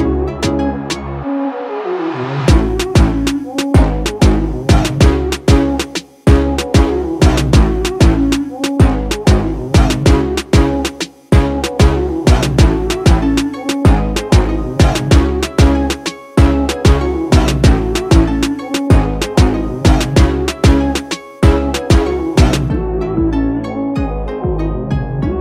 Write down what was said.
(no speech)